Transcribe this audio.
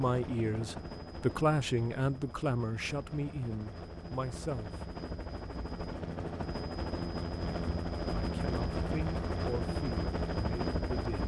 my ears. The clashing and the clamor shut me in, myself. I cannot think or feel amid the din.